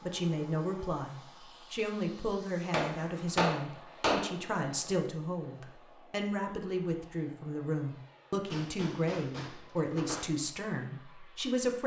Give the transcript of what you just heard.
but she made no reply. She only pulled her hand out of his own, which he tried still to hold, and rapidly withdrew from the room, looking too grave, or at least too stern. She was afraid